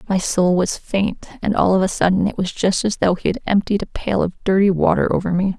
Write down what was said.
My soul was faint, and all of a sudden it was just as though he had emptied a pail of dirty water over me.